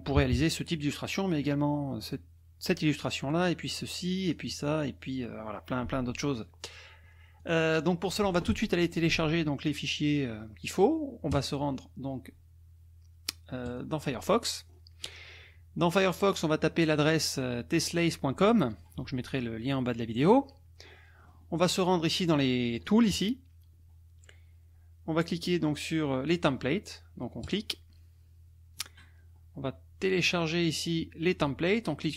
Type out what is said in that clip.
pour réaliser ce type d'illustration, mais également cette illustration-là, et puis ceci, et puis ça, et puis voilà, plein d'autres choses. Donc pour cela, on va tout de suite aller télécharger donc les fichiers qu'il faut. On va se rendre donc dans Firefox. Dans Firefox, on va taper l'adresse teslace.com, donc je mettrai le lien en bas de la vidéo. On va se rendre ici dans les tools ici. On va cliquer donc sur les templates, donc on clique. On va télécharger ici les templates, on clique